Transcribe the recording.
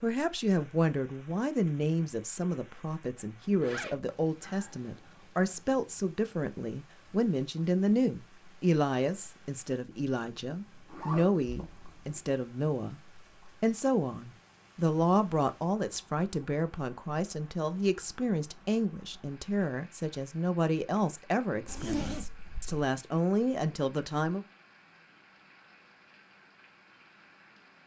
Perhaps you have wondered why the names of some of the prophets and heroes of the Old Testament are spelt so differently when mentioned in the New. Elias instead of Elijah, Noe instead of Noah, and so on. The law brought all its fright to bear upon Christ until he experienced anguish and terror such as nobody else ever experienced, to last only until the time of